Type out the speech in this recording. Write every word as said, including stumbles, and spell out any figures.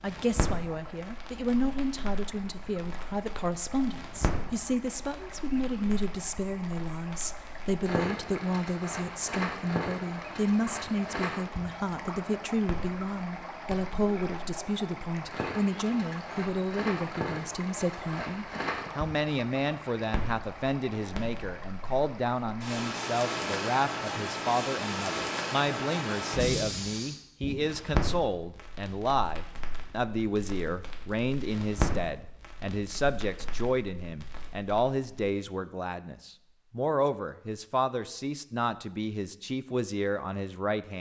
I guess why you are here, but you are not entitled to interfere with private correspondence. You see, the Spartans would not admit of despair in their lives. They believed that while there was yet strength in the body, there must needs be hope in the heart that the victory would be won. Paul would have disputed the point when the general, who had already recognised him, said quietly, "How many a man for them hath offended his Maker, and called down on himself the wrath of his father and mother. My blamers say of me, he is consoled, and lie of the Wazir reigned in his stead, and his subjects joyed in him, and all his days were gladness. Moreover, his father ceased not to be his chief Wazir on his right hand,